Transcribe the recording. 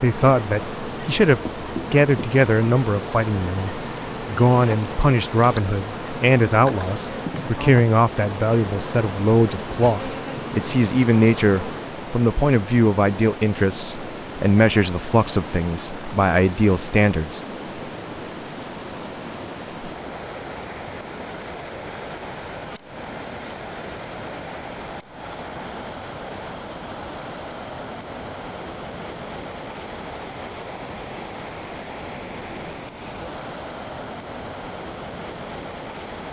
They thought that he should have gathered together a number of fighting men, gone and punished Robin Hood and his outlaws for carrying off that valuable set of loads of cloth. It sees even nature from the point of view of ideal interests and measures the flux of things by ideal standards.